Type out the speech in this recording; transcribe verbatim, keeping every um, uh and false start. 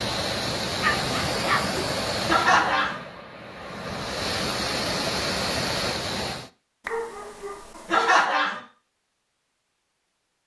(no speech)